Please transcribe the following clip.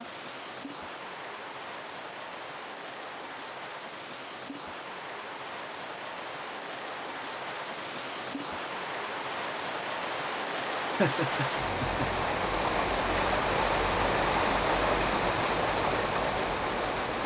(no speech)